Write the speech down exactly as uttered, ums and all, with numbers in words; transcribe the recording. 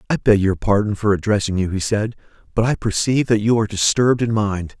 "I beg your pardon for addressing you," he said, "but I perceive that you are disturbed in mind.